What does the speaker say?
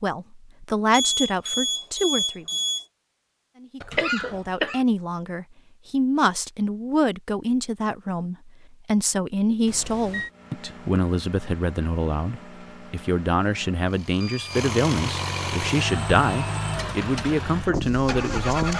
Well, the lad stood out for 2 or 3 weeks. Then he couldn't hold out any longer. He must and would go into that room. And so in he stole. When Elizabeth had read the note aloud, if your daughter should have a dangerous fit of illness, if she should die, it would be a comfort to know that it was all in